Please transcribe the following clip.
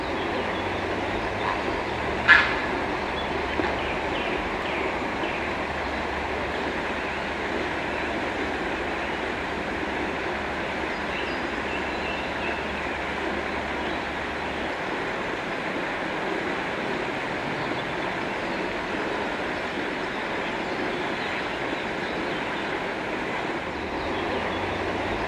(no speech)